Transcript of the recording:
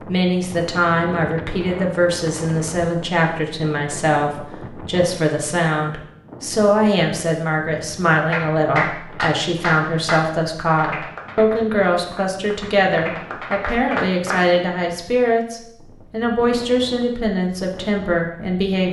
Many's the time I've repeated the verses in the 7th chapter to myself, just for the sound. So I am, said Margaret, smiling a little, as she found herself thus caught. Broken girls clustered together, apparently excited to high spirits, and a boisterous independence of temper and behavior.